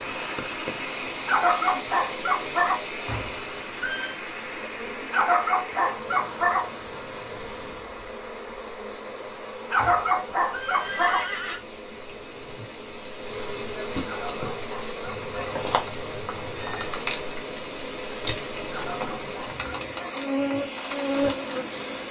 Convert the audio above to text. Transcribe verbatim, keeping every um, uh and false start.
(no speech)